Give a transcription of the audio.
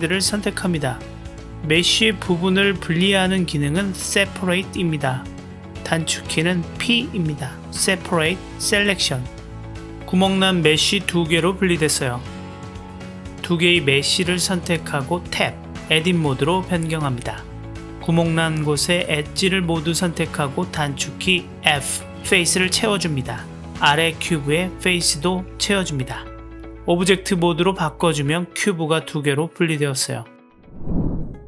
를 선택합니다. 메쉬 부분을 분리하는 기능은 Separate입니다. 단축키는 P입니다. Separate, Selection. 구멍난 메쉬 2개로 분리됐어요. 2개의 메쉬를 선택하고 탭, 에딧 모드로 변경합니다. 구멍난 곳에 엣지를 모두 선택하고 단축키 F, 페이스를 채워줍니다. 아래 큐브에 페이스도 채워줍니다. 오브젝트 모드로 바꿔주면 큐브가 2개로 분리되었어요.